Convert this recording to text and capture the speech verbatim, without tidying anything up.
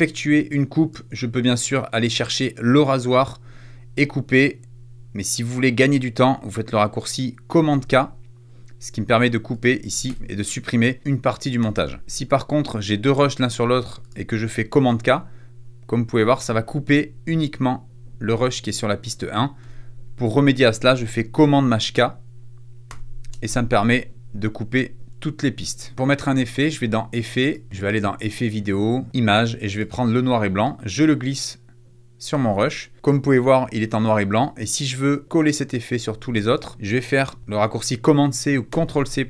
effectuer une coupe, je peux bien sûr aller chercher le rasoir et couper. Mais si vous voulez gagner du temps, vous faites le raccourci commande K, ce qui me permet de couper ici et de supprimer une partie du montage. Si par contre j'ai deux rushs l'un sur l'autre et que je fais commande K, comme vous pouvez voir, ça va couper uniquement le rush qui est sur la piste un. Pour remédier à cela, je fais commande mâche K et ça me permet de couper toutes les pistes. Pour mettre un effet, je vais dans effet, je vais aller dans effet vidéo, image et je vais prendre le noir et blanc. Je le glisse sur mon rush. Comme vous pouvez voir, il est en noir et blanc et si je veux coller cet effet sur tous les autres, je vais faire le raccourci commande C ou contrôle C